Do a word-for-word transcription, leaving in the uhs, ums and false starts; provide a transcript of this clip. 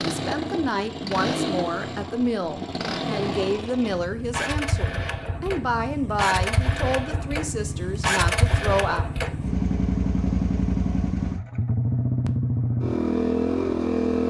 He spent the night once more at the mill, and gave the miller his answer. And by and by he told the three sisters not to throw out.